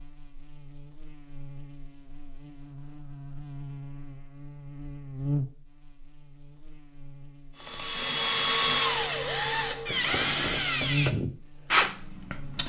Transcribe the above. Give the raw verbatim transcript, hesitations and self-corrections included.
(no speech)